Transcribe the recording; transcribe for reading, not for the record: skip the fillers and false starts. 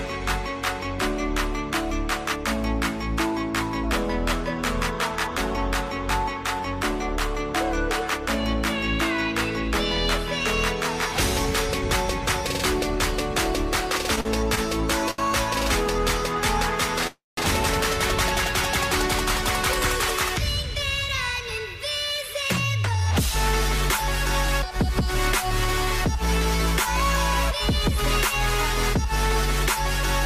(no speech)